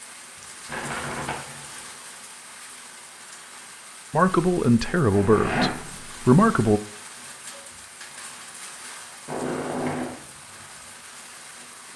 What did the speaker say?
Remarkable and terrible birds. Remarkable.